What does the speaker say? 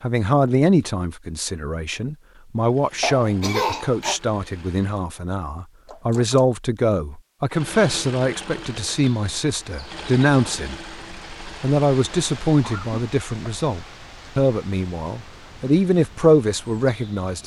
Having hardly any time for consideration, my watch showing me that the coach started within half an hour, I resolved to go. I confess that I expected to see my sister denounce him, and that I was disappointed by the different result. Herbert, meanwhile, that even if Provis were recognised